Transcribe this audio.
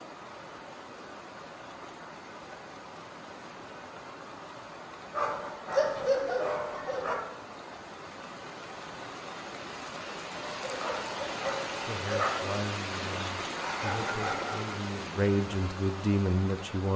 Rage into the demon that she wants.